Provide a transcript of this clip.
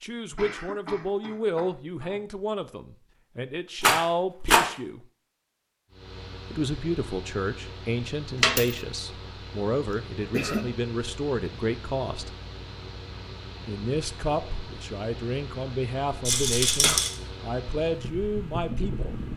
Choose which horn of the bull you will, you hang to one of them, and it shall pierce you. It was a beautiful church, ancient and spacious. Moreover, it had recently been restored at great cost. In this cup, which I drink on behalf of the nation, I pledge you my people